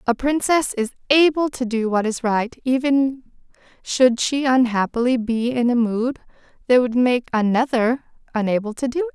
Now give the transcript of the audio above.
A princess is able to do what is right, even should she unhappily be in a mood that would make another unable to do